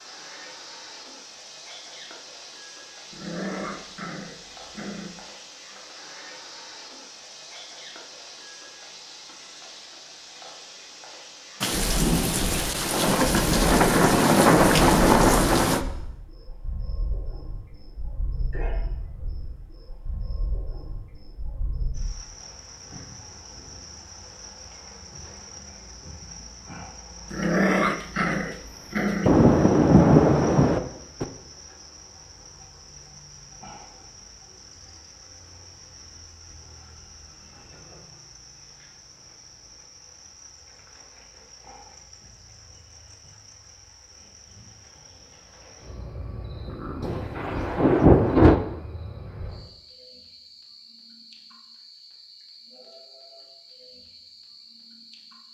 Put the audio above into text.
(no speech)